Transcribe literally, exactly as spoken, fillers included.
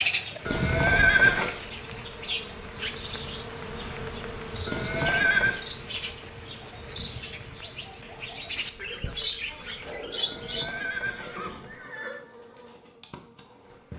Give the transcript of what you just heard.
(no speech)